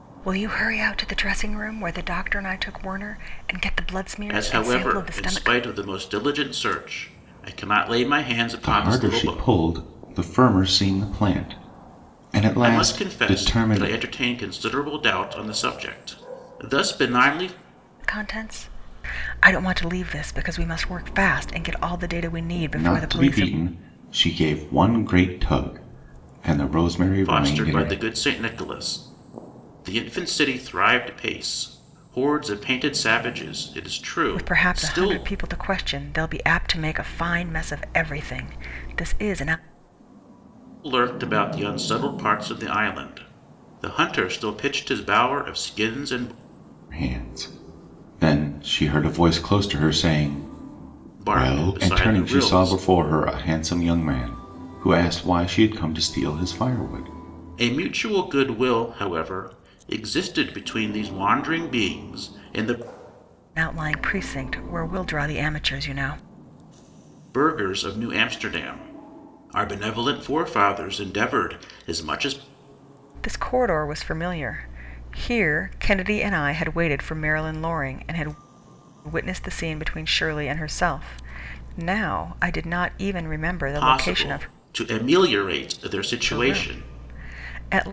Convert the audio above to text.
Will you hurry out to the dressing room where the doctor and I took Werner and get the blood smears and sample of the stomach? As however, in spite of the most diligent search, I cannot lay my hands upon this little book. The harder she pulled, the firmer seemed the plant, and at last, I must confess that I entertained considerable doubt on the subject. Thus benignly... Contents? I don't want to leave this because we must work fast and get all the data we need before the police... Not to be beaten, she gave one great tug, and the rosemary fostered by the good St. Nicholas. The infant city thrived apace. Hordes of painted savages, it is true. With perhaps 100 people to question, they'll be apt to make a fine mess of everything. This is an... lurked about the unsettled parts of the island. The hunter still pitched his bower of skins and... hands. Then she heard a voice close to her saying, "Well," and turning she saw before her a handsome young man, who asked why she had come to steal his firewood. A mutual goodwill, however, existed between these wandering beings in the outlying precinct where we'll draw the amateurs, you know. Burghers of New Amsterdam. Our benevolent forefathers endeavored as much as... This corridor was familiar. Here, Kennedy and I had waited for Marilyn Loring and had witnessed the scene between Shirley and herself. Now, I did not even remember the location of... to ameliorate their situation.